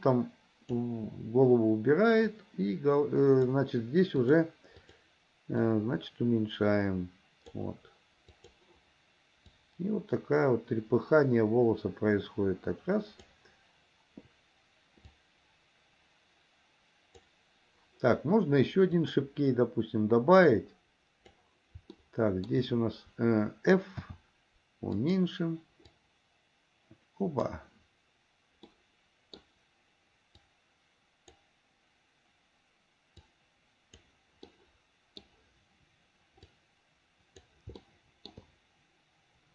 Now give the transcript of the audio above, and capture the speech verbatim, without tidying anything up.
там голову убирает, и значит здесь уже значит уменьшаем. Вот. И вот такая вот трепыхание волоса происходит. Так раз. Так, можно еще один шипкей, допустим, добавить. Так, здесь у нас э, F. Уменьшим. Оба.